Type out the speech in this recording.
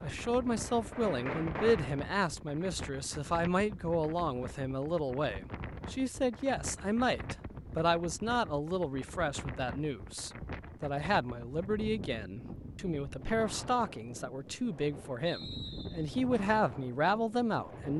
I showed myself willing, and bid him ask my mistress if I might go along with him a little way. She said yes, I might, but I was not a little refreshed with that news, that I had my liberty again, to me with a pair of stockings that were too big for him, and he would have me ravel them out, and